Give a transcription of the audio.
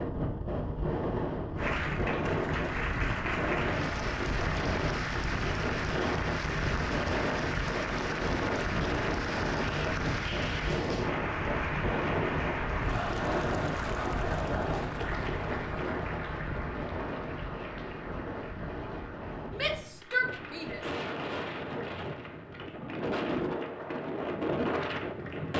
Mr. Penis.